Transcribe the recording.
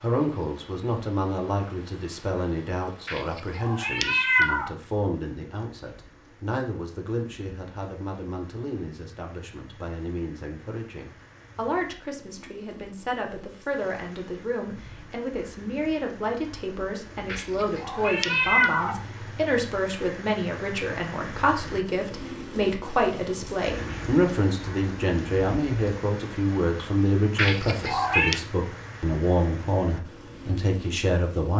Her uncle's was not a manner likely to dispel any doubts or apprehensions she might have formed in the outset. Neither was the glimpse she had had of Madame Mantalini's establishment by any means encouraging. A large Christmas tree had been set up at the further end of the room, and with its myriad of lighted tapers, and its load of toys and bonbons, interspersed with many a richer and more costly gift, made quite a display. In reference to these gentry, I may here quote a few words from the original preface to this book. In a warm corner, and take his share of the wine.